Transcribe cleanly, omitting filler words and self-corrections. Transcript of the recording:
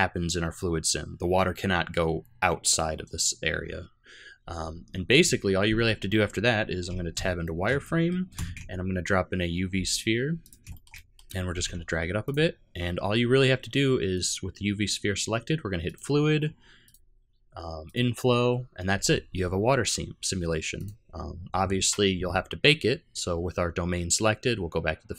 happens in our fluid sim. The water cannot go outside of this area. And basically all you really have to do after that is I'm going to tab into wireframe, and I'm going to drop in a UV sphere, and we're just going to drag it up a bit. And all you really have to do is, with the UV sphere selected, we're going to hit fluid, inflow, and that's it. You have a water simulation. Obviously you'll have to bake it, so with our domain selected, we'll go back to the